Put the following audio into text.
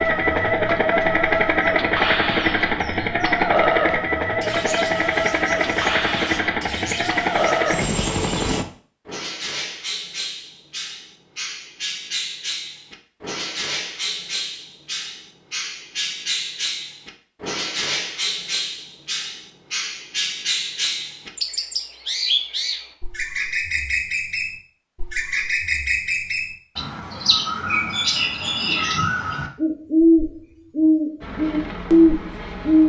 (no speech)